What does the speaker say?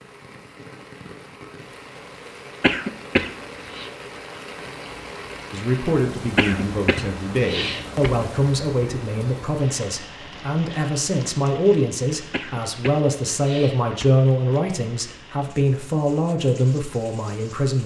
is reported to be gaining votes every day. A welcomes awaited me in the provinces, and ever since my audiences, as well as the sale of my journal and writings, have been far larger than before my imprisonment.